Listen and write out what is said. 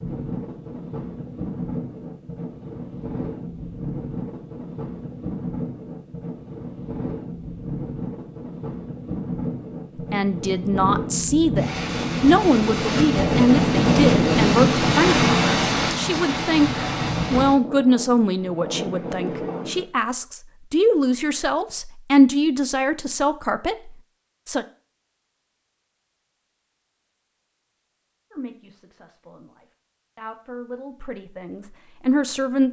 and did not see them. No one would believe it, and if they did and wrote to thank her, she would think, well, goodness only knew what she would think. She asks, "Do you lose yourselves, and do you desire to sell carpet?" So make you successful in life. Out for little pretty things, and her servant